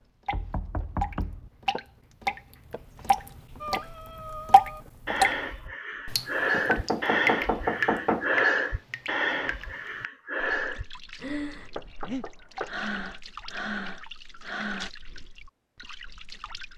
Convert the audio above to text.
(no speech)